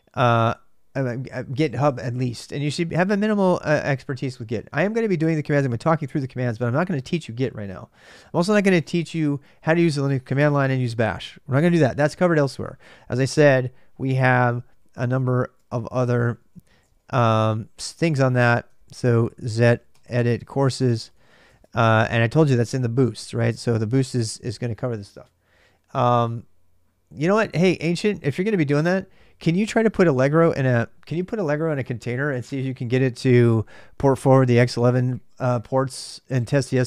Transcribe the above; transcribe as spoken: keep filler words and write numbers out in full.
uh, GitHub at least, and you should have a minimal uh, expertise with Git. I am going to be doing the commands. I'm going to talk you through the commands, but I'm not going to teach you Git right now. I'm also not going to teach you how to use the Linux command line and use bash. We're not going to do that. That's covered elsewhere. As I said, we have a number of other um, things on that. So Zet edit courses, uh, and I told you that's in the boost, right? So the boost is is going to cover this stuff. Um, you know what? Hey, Ancient, if you're going to be doing that, can you try to put Allegro in a, can you put Allegro in a container and see if you can get it to port forward the X eleven uh, ports and test the S